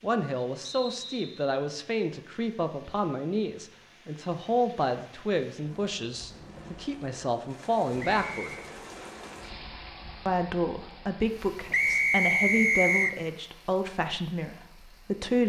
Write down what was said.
One hill was so steep that I was fain to creep up upon my knees, and to hold by the twigs and bushes to keep myself from falling backward. By a door, a big bookcase, and a heavy beveled-edged, old-fashioned mirror. The two